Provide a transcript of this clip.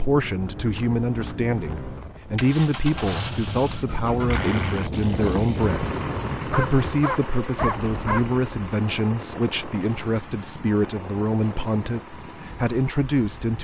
disproportioned to human understanding, and even the people who felt the power of interest in their own breath could perceive the purpose of those numerous inventions which the interested spirit of the Roman pontiff had introduced into